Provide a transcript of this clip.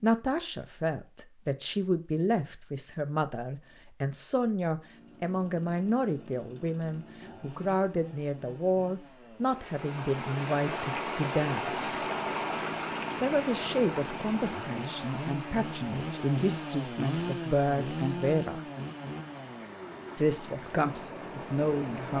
Natasha felt that she would be left with her mother and Sonya among a minority of women who crowded near the wall, not having been invited to dance. There was a shade of condescension and patronage in his treatment of Berg and Vera. "This is what comes of knowing how